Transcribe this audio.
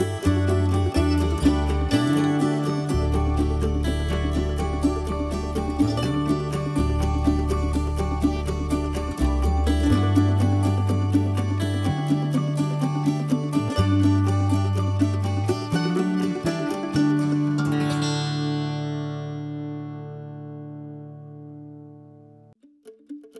(no speech)